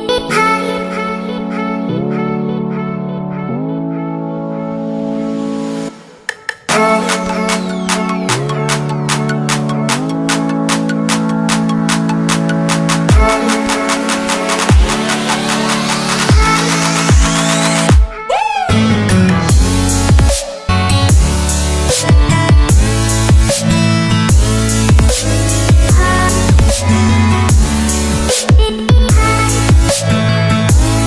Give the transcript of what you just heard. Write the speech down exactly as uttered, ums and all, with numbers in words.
(no speech)